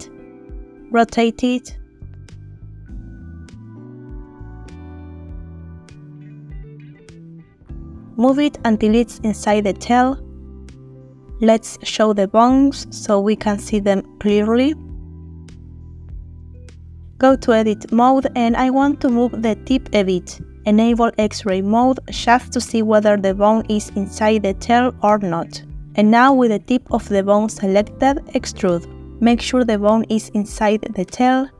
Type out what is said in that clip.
it, rotate it, move it until it's inside the tail. Let's show the bones so we can see them clearly. Go to edit mode and I want to move the tip a bit. Enable X-ray mode just to see whether the bone is inside the tail or not. And now with the tip of the bone selected, extrude. Make sure the bone is inside the tail